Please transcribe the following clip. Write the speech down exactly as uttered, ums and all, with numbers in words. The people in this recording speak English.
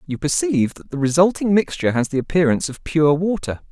you perceive that the resulting mixture has the appearance of pure water.